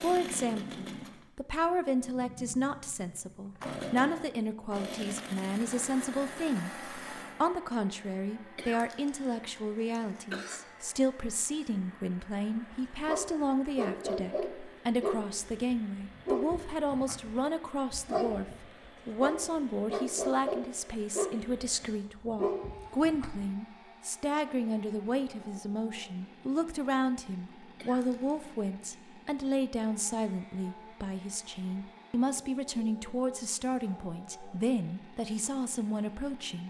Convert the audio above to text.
For example, the power of intellect is not sensible. None of the inner qualities of man is a sensible thing. On the contrary, they are intellectual realities. Still proceeding, Gwynplaine, he passed along the afterdeck and across the gangway. The wolf had almost run across the wharf. Once on board, he slackened his pace into a discreet walk. Gwynplaine, staggering under the weight of his emotion, looked around him while the wolf went and lay down silently by his chain. He must be returning towards his starting point, then that he saw someone approaching.